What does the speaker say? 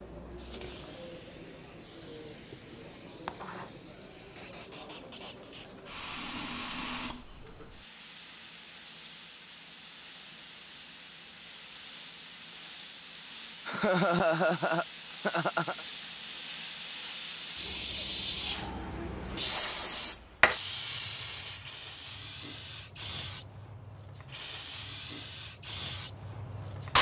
(no speech)